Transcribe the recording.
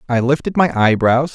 I lifted my eyebrows